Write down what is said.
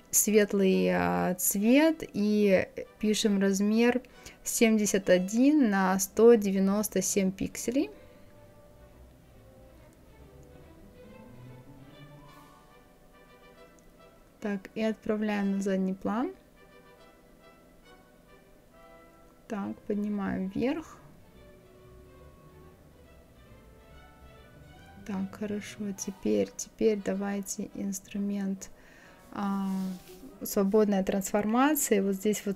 светлый цвет и пишем размер 71 на 197 пикселей. Так, и отправляем на задний план. Так, поднимаем вверх. Так, хорошо. Теперь давайте инструмент свободная трансформация. Вот здесь вот